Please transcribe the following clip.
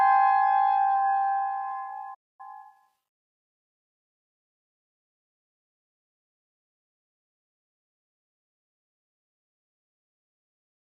(no speech)